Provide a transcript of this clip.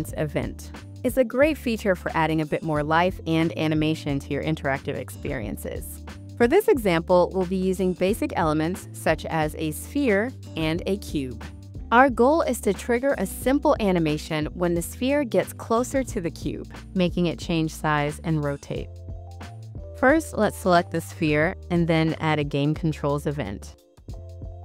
event. It's a great feature for adding a bit more life and animation to your interactive experiences. For this example, we'll be using basic elements such as a sphere and a cube. Our goal is to trigger a simple animation when the sphere gets closer to the cube, making it change size and rotate. First, let's select the sphere and then add a Game Controls event.